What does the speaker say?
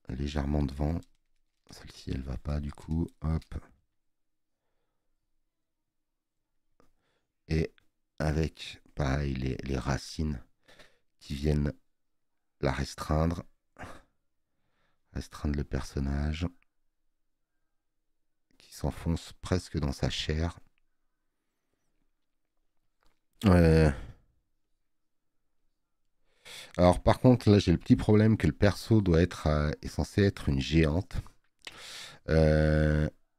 légèrement devant. Celle-ci, elle va pas du coup. Hop. Et avec, pareil, les racines qui viennent la restreindre. Restreindre le personnage. Qui s'enfonce presque dans sa chair. Alors par contre, là j'ai le petit problème que le perso est censé être une géante.